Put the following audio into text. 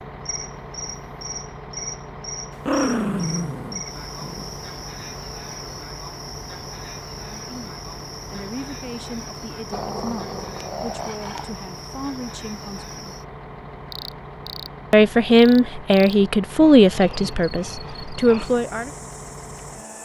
And a revocation of the Edict of Nantes, which were to have far-reaching consequences. For him, ere he could fully effect his purpose, to employ articles